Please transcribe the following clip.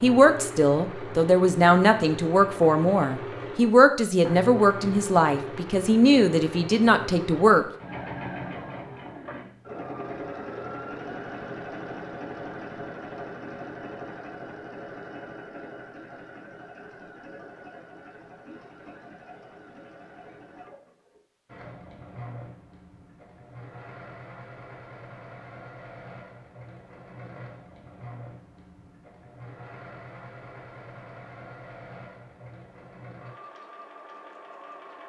He worked still, though there was now nothing to work for more. He worked as he had never worked in his life, because he knew that if he did not take to work,